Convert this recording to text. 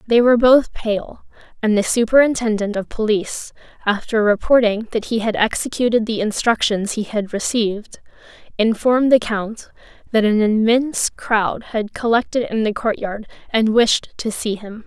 They were both pale, and the superintendent of police, after reporting that he had executed the instructions he had received, informed the Count that an immense crowd had collected in the courtyard and wished to see him.